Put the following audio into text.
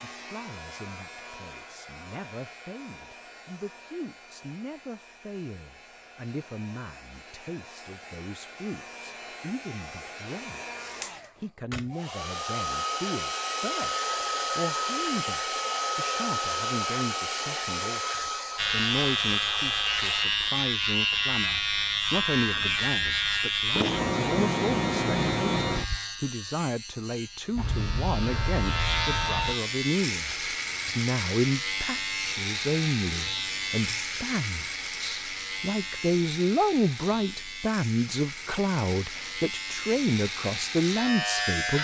The flowers in that place never fade, and the fruits never fail, and if a man taste of those fruits, even but once, he can never again feel thirst or hunger. The sharper having gained the second also, the noise increased to a surprising clamour, not only of the gang, but likewise of almost all the spectators, who desired to lay 2 to 1 against the brother of Emilia. Now in patches only, and bands, like those long bright bands of cloud that train across the landscape of